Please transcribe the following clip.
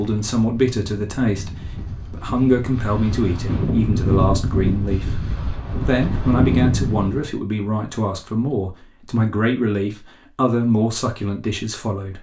and somewhat bitter to the taste, but hunger compelled me to eat it, even to the last green leaf. Then, when I began to wonder if it would be right to ask for more, to my great relief, other more succulent dishes followed.